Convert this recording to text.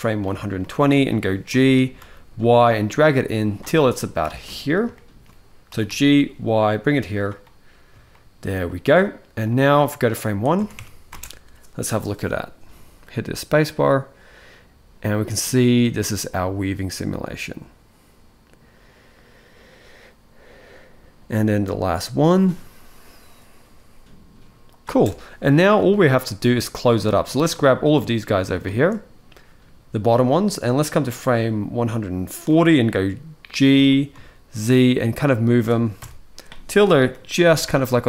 frame 120 and go G, Y, and drag it in till it's about here. So G, Y, bring it here. There we go. And now if we go to frame 1, let's have a look at that. Hit the spacebar, and we can see this is our weaving simulation. And then the last one. Cool. And now all we have to do is close it up. So let's grab all of these guys over here, the bottom ones, and let's come to frame 140 and go G, Z, and kind of move them till they're just kind of like